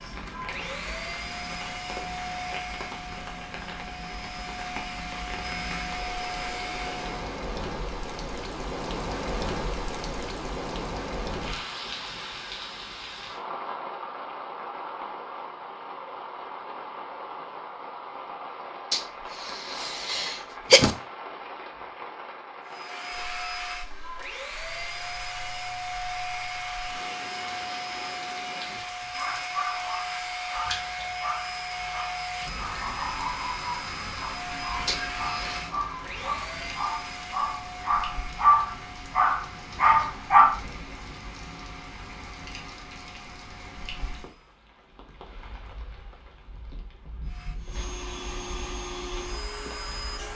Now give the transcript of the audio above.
(no speech)